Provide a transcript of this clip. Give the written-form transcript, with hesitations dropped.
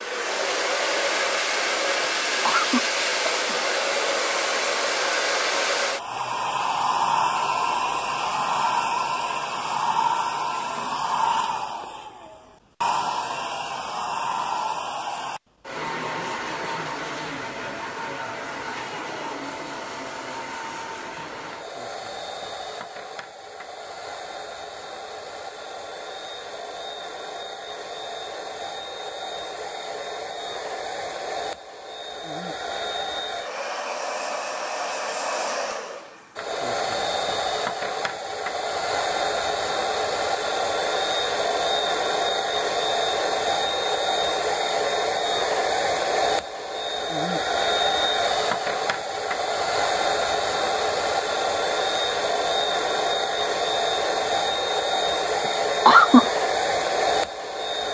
(no speech)